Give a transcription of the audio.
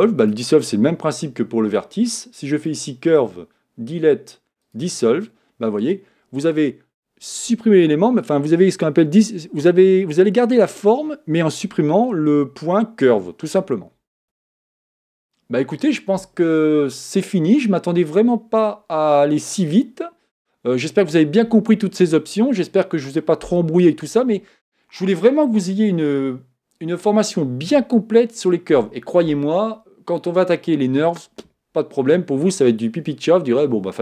Le dissolve, c'est le même principe que pour le vertice. Si je fais ici curve, delete, dissolve, vous voyez, vous avez supprimé l'élément, enfin vous avez ce qu'on appelle, vous allez garder la forme, mais en supprimant le point curve, tout simplement. Écoutez, je pense que c'est fini. Je ne m'attendais vraiment pas à aller si vite. J'espère que vous avez bien compris toutes ces options. J'espère que je ne vous ai pas trop embrouillé avec tout ça, mais je voulais vraiment que vous ayez une formation bien complète sur les curves. Et croyez-moi, quand on va attaquer les nerfs, pas de problème. Pour vous, ça va être du pipi de chauve. Je dirais, bon,